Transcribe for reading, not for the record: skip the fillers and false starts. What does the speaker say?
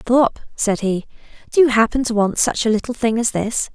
"Thorpe," said he, "do you happen to want such a little thing as this?"